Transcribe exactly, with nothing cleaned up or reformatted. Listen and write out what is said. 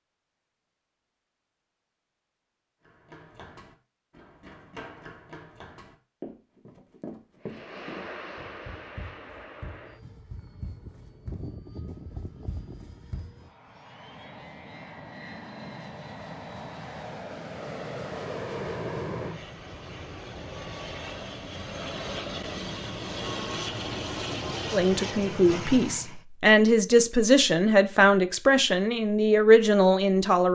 To conclude peace, and his disposition had found expression in the original intolerance